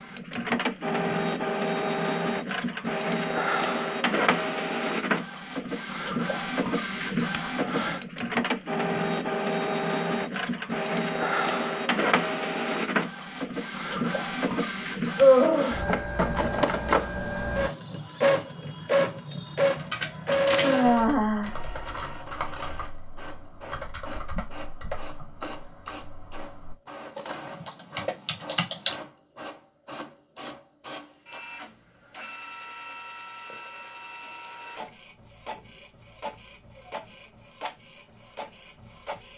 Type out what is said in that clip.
(no speech)